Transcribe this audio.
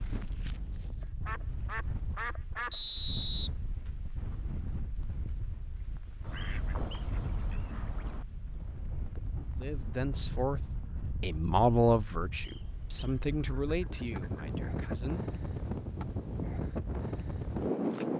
Live thenceforth a model of virtue. Something to relate to you, my dear cousin.